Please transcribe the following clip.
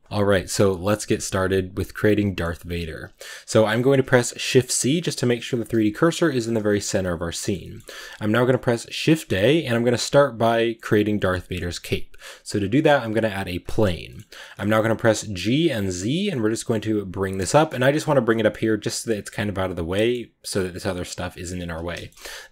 All right, so let's get started with creating Darth Vader. So I'm going to press Shift-C just to make sure the 3D cursor is in the very center of our scene. I'm now going to press Shift-A, and I'm going to start by creating Darth Vader's cape. So to do that, I'm going to add a plane. I'm now going to press G and Z, and we're just going to bring this up, and I just want to bring it up here just so that it's kind of out of the way so that this other stuff isn't in our way.